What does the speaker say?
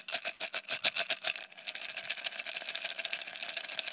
(no speech)